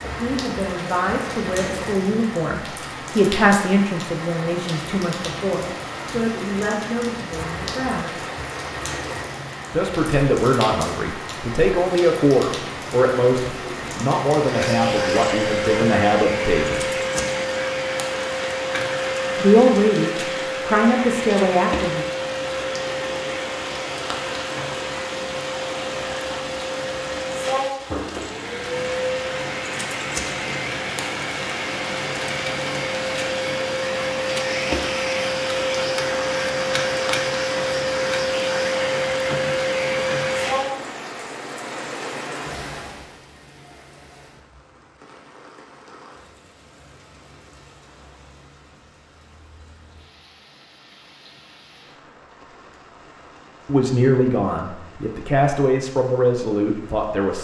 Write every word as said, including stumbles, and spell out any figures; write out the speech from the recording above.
He had been advised to wear the school uniform. He had passed the entrance examinations two months before, so it would be less noticeable in the crowd. Just pretend that we're not hungry, and take only a quarter, or at most, not more than a half of what we have been in the habit of taking. The old lady, crying up the stairway after him. Was nearly gone, yet the castaways from the Resolute thought there was